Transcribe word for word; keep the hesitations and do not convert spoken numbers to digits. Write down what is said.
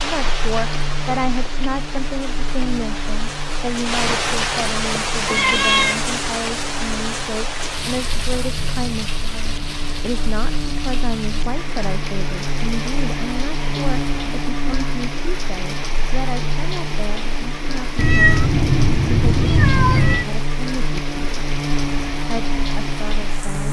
not sure, but I had not something of the same notion, that united to suddenly to bid the balance and colors to me sake, and as the greatest kindness to her. It is not because I am his wife that I say this, and indeed I am not sure if he comes to me to say, yet I cannot bear, and cannot compare with him, because he had a kindness with me. Had a thought of